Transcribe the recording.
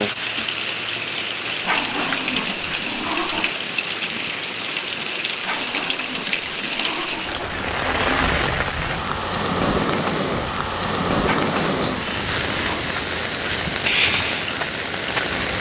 (no speech)